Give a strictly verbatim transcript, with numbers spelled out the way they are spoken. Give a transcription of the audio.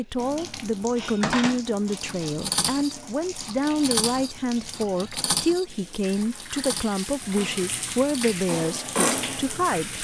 it all, the boy continued on the trail and went down the right-hand fork till he came to the clump of bushes where the bears used to hide.